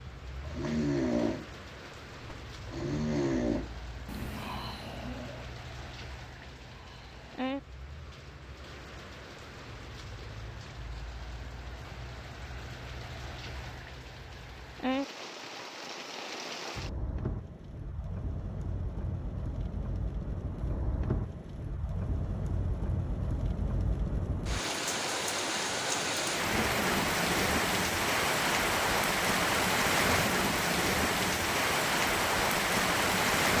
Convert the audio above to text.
(no speech)